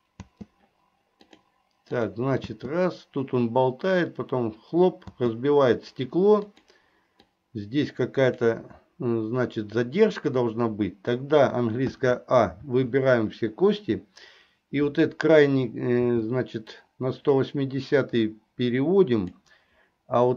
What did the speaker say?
Так, значит, раз. Тут он болтает, потом хлоп, разбивает стекло. Здесь какая-то, значит, задержка должна быть. Тогда английское А. Выбираем все кости. И вот этот крайний, значит, на 180 переводим. А вот